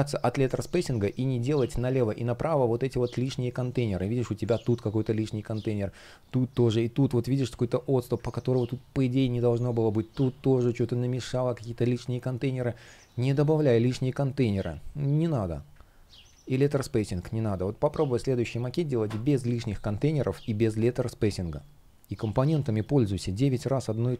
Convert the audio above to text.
от леттерспейсинга и не делать налево и направо вот эти вот лишние контейнеры. Видишь, у тебя тут какой-то лишний контейнер, тут тоже, и тут вот видишь какой-то отступ, по которому тут по идее не должно было быть, тут тоже что-то намешало, какие-то лишние контейнеры. Не добавляй лишние контейнеры, не надо. И леттерспейсинг не надо. Вот попробуй следующий макет делать без лишних контейнеров и без леттерспейсинга. И компонентами пользуйся 9 раз одно и